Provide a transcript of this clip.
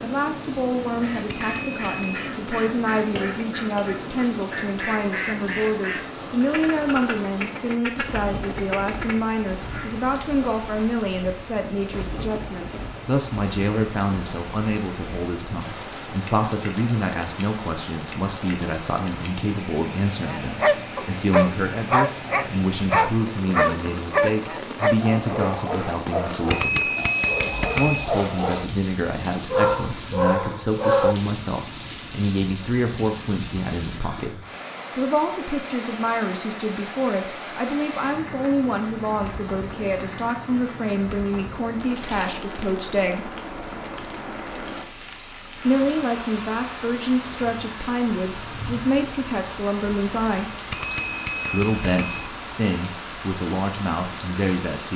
At last the bollworm had attacked the cotton, the poison ivy was reaching out its tendrils to entwine the summer border. The millionaire lumberman, thinly disguised as the Alaskan miner, was about to engulf our Milly and upset Nature's adjustment. Thus my jailer found himself unable to hold his tongue, and thought that the reason I asked no questions must be that I thought him incapable of answering them. And feeling hurt at this, and wishing to prove to me that I made a mistake, I began to gossip without being solicited. Lawrence told me that the vinegar I had was excellent, and that I could soak the stone myself, and he gave me 3 or 4 flints he had in his pocket. But of all the picture's admirers who stood before it, I believe I was the only one who longed for Boadicea to stalk from her frame, bringing me corned beef hash with poached egg. Milly, like some vast virgin stretch of pine woods, was made to catch the lumberman's eye. Little bent, thin, with a large mouth, and very bad teeth.